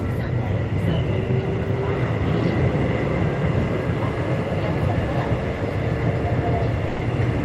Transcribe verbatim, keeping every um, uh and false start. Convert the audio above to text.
(no speech)